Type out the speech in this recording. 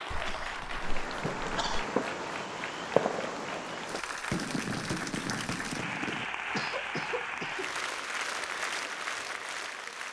(no speech)